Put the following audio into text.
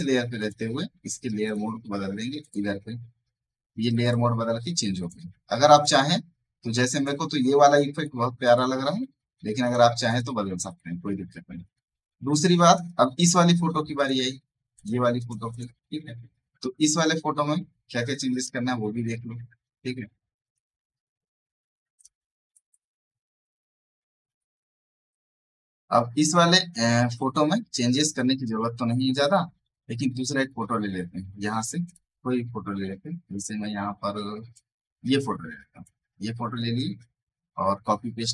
Layer पे रहते हुए इसके लेयर मोड बदल देंगे इधर पे, ये लेयर मोड बदल के चेंज हो गई। अगर आप चाहें तो जैसे मेरे को तो ये वाला इफेक्ट बहुत प्यारा लग रहा है, लेकिन अगर आप चाहें तो बदल सकते हैं, कोई दिक्कत नहीं। दूसरी बात, अब इस वाली फोटो की बारी आई, ये वाली फोटो की, ठीक है। तो इस वाले फोटो में क्या क्या चेंजेस करना है वो भी देख लो, ठीक है। अब इस वाले फोटो में चेंजेस करने की जरूरत तो नहीं है ज्यादा, लेकिन दूसरा एक फोटो ले लेते हैं, यहाँ से कोई फोटो ले लेते हैं। जैसे मैं यहाँ पर ये फोटो ले लेता हूँ, ये फोटो ले ली और कॉपी पेस्ट